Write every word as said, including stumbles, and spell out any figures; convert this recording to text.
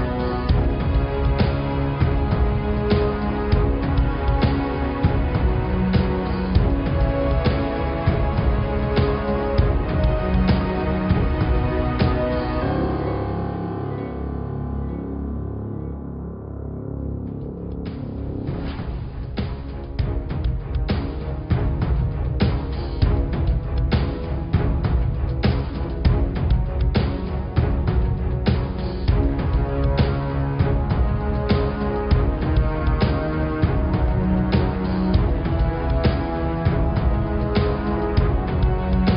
(no speech)